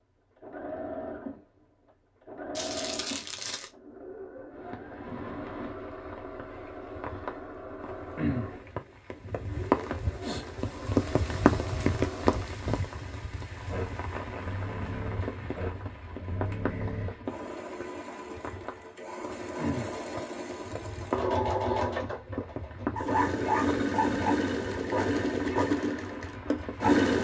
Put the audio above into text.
(no speech)